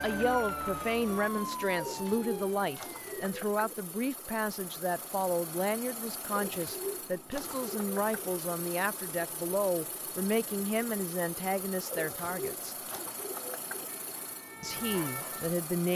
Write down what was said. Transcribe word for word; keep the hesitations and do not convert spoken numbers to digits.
A yell of profane remonstrance saluted the light, and throughout the brief passage that followed, Lanyard was conscious that pistols and rifles on the afterdeck below were making him and his antagonist their targets. It's he that had been named